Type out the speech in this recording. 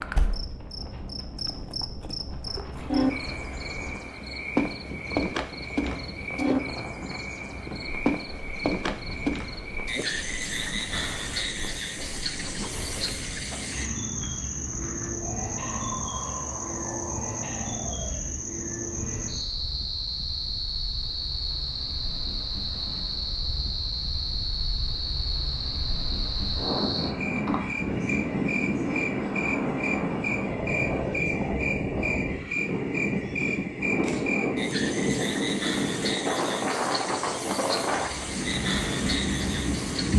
(no speech)